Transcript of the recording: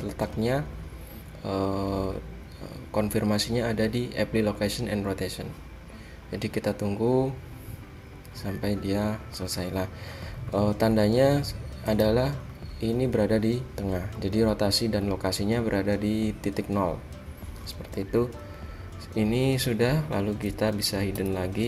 letaknya konfirmasinya ada di apply location and rotation. Jadi kita tunggu sampai dia selesai lah. Tandanya adalah ini berada di tengah, jadi rotasi dan lokasinya berada di titik 0 seperti itu. Ini sudah, lalu kita bisa hidden lagi.